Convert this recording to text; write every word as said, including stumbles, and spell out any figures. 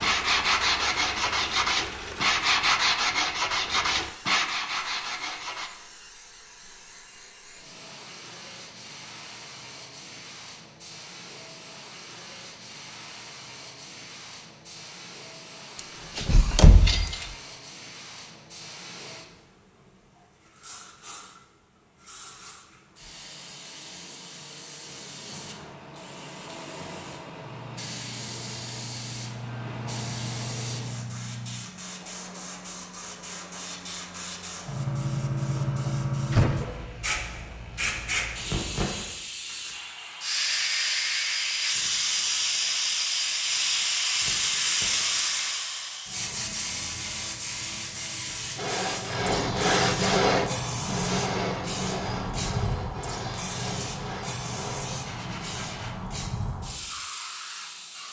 (no speech)